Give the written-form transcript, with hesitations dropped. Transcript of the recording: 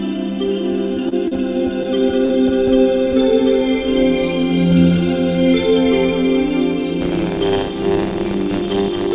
(no speech)